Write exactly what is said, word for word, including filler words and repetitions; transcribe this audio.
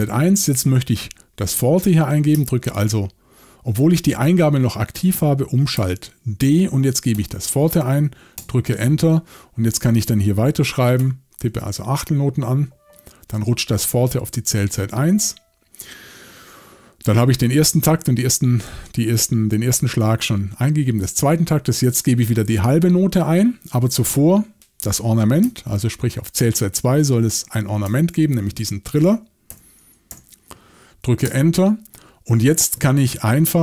eins, jetzt möchte ich das Forte hier eingeben, drücke also, obwohl ich die Eingabe noch aktiv habe, Umschalt D und jetzt gebe ich das Forte ein, drücke Enter und jetzt kann ich dann hier weiterschreiben, tippe also Achtelnoten an, dann rutscht das Forte auf die Zählzeit eins. Dann habe ich den ersten Takt und die ersten, die ersten, den ersten Schlag schon eingegeben des zweiten Taktes. Jetzt gebe ich wieder die halbe Note ein, aber zuvor das Ornament, also sprich auf Zählzeit zwei soll es ein Ornament geben, nämlich diesen Triller. Drücke Enter und jetzt kann ich einfach